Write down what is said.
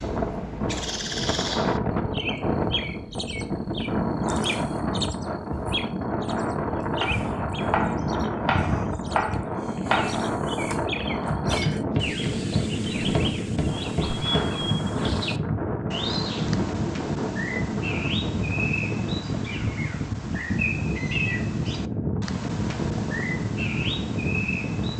(no speech)